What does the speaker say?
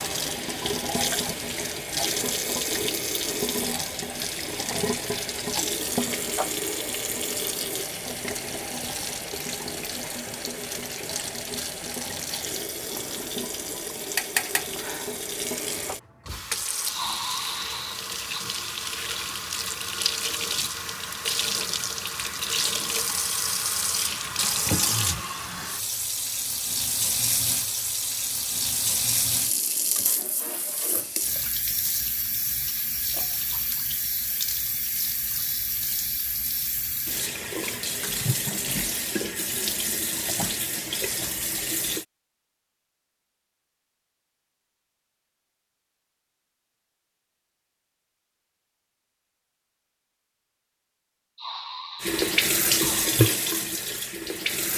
(no speech)